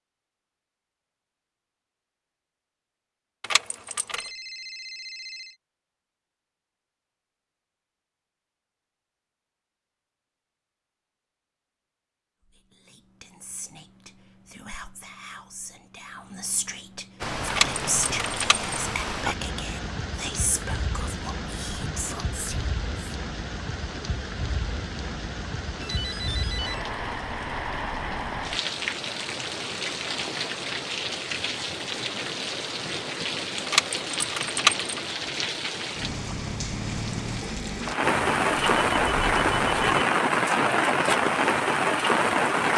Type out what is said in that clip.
It leaked and snaked throughout the house and down the street. For next 2 years and back again, they spoke of what we had foreseen.